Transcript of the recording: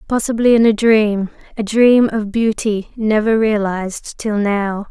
possibly in a dream of beauty never realized till now.